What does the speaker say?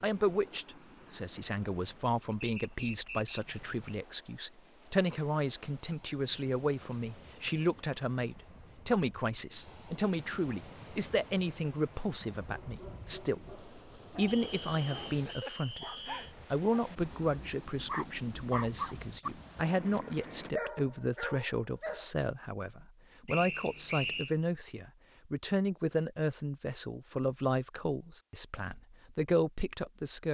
"I am bewitched," Circe's anger was far from being appeased by such a trivial excuse. Turning her eyes contemptuously away from me, she looked at her maid. "Tell me, Chrysis, and tell me truly, is there anything repulsive about me? Still, even if I have been affronted, I will not begrudge a prescription to one as sick as you." I had not yet stepped over the threshold of the cell, however, when I caught sight of OEnothea returning with an earthen vessel full of live coals. This plan, the girl picked up the skirt